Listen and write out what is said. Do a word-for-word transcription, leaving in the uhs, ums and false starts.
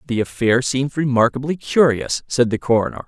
The affair seemed remarkably curious, said the coroner.